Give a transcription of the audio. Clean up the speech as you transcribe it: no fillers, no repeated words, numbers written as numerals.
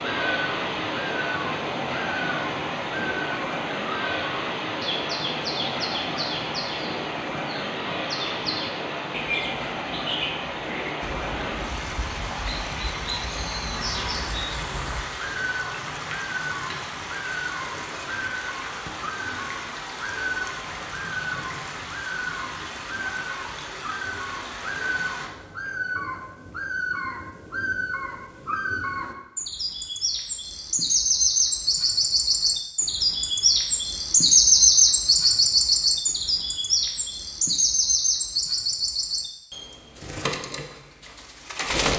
(no speech)